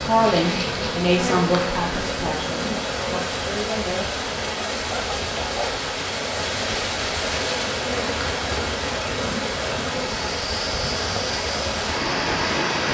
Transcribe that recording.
Carlin, an ensemble of Catholic passion.